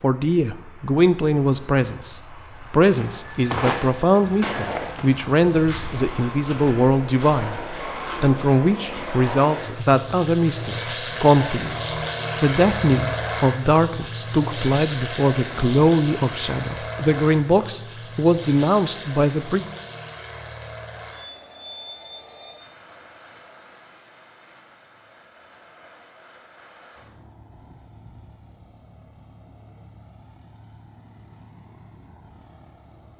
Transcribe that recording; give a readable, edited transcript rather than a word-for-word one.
For Dia, Gwynplaine was presence. Presence is the profound mystery which renders the invisible world divine, and from which results that other mystery, confidence. The deafness of darkness took flight before the glory of shadow. The green box was denounced by the priest.